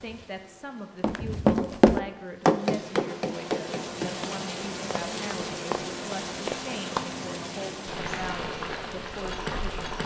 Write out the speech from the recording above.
think that some of the futile, blackguard, messenger voyages that one reads about nowadays is less the shame than hope and value the